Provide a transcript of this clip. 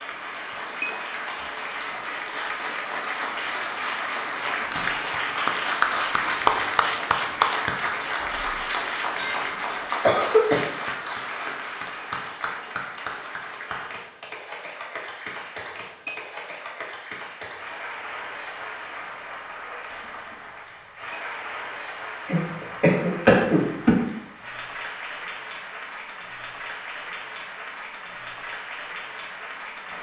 (no speech)